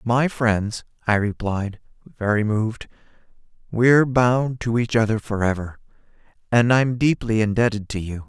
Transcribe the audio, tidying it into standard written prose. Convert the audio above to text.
"My friends," I replied, very moved. "We're bound to each other forever, and I'm deeply indebted to you."